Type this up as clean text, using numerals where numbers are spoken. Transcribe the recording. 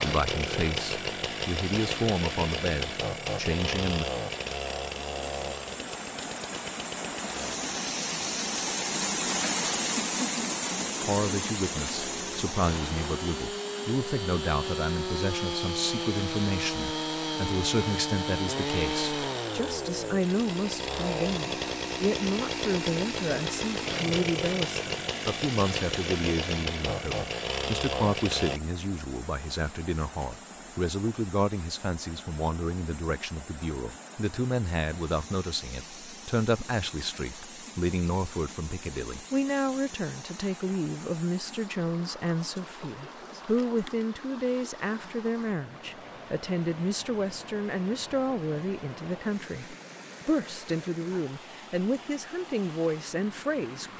blackened face, with hideous form upon the bed, changing and horror that you witness surprises me but little. You will think, no doubt, that I am in possession of some secret information, and to a certain extent that is the case. Justice, I know, must prevail, yet not through the letter I sent to Lady Bellaston. A few months after Villier's removal in Philip, Mr. Clark was sitting, as usual, by his after-dinner hearth, resolutely guarding his fancies from wandering in the direction of the bureau. The two men had, without noticing it, turned up Ashley Street, leading northward from Piccadilly. We now return to take leave of Mr. Jones and Sophia, who, within 2 days after their marriage, attended Mr. Western and Mr. Allworthy into the country, burst into the room, and with his hunting voice and phrase